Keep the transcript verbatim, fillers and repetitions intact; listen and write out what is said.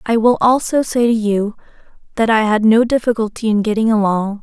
I will also say to you that I had no difficulty in getting along